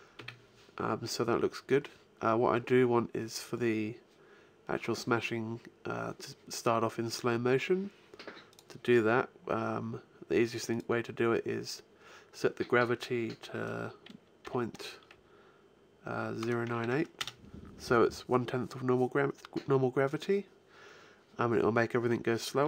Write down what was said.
So that looks good. What I do want is for the actual smashing to start off in slow motion. To do that, the easiest way to do it is set the gravity to 0.098, so it's 1/10 of normal gravity, and it will make everything go slower.